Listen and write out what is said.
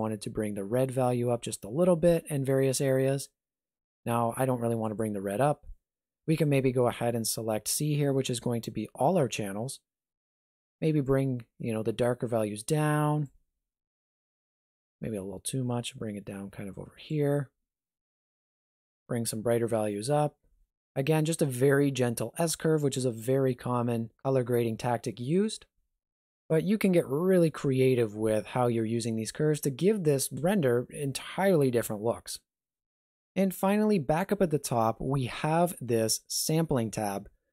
wanted to bring the red value up just a little bit in various areas. Now, I don't really want to bring the red up. We can maybe go ahead and select C here, which is going to be all our channels. Maybe bring, the darker values down. Maybe a little too much, bring it down kind of over here. Bring some brighter values up. Again, just a very gentle S-curve, which is a very common color grading tactic used. But you can get really creative with how you're using these curves to give this render entirely different looks. And finally, back up at the top, we have this sampling tab,